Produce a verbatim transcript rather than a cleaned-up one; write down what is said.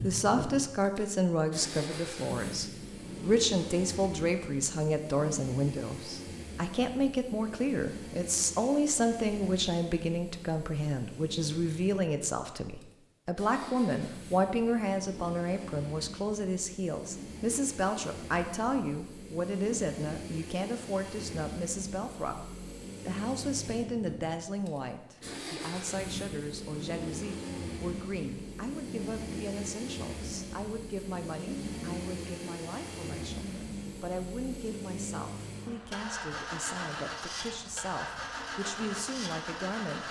The softest carpets and rugs covered the floors. Rich and tasteful draperies hung at doors and windows. I can't make it more clear. It's only something which I am beginning to comprehend, which is revealing itself to me. A black woman, wiping her hands upon her apron, was close at his heels. Missus Belthrop, I tell you what it is, Edna. You can't afford to snub Missus Belthrop. The house was painted in the dazzling white. The outside shutters, or jalousies, were green. I would give up the unessentials. I would give my money. I would give my life for my children. But I wouldn't give myself. We casted aside that fictitious self, which we assume like a garment